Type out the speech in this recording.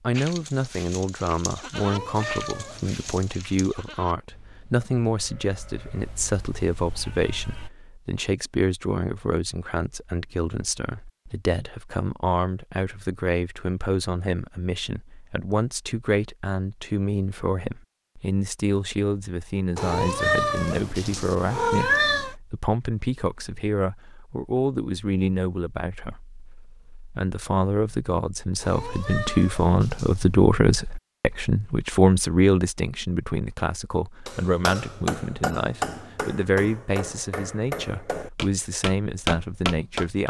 I know of nothing in all drama more incomparable from the point of view of art, nothing more suggestive in its subtlety of observation, than Shakespeare's drawing of Rosencrantz and Guildenstern. The dead have come armed out of the grave to impose on him a mission at once too great and too mean for him. In the steel shields of Athena's eyes there had been no pity for Arachne. The pomp and peacocks of Hera were all that was really noble about her, and the father of the gods himself had been too fond of the daughter's affection, which forms the real distinction between the classical and romantic movement in life, but the very basis of his nature was the same as that of the nature of the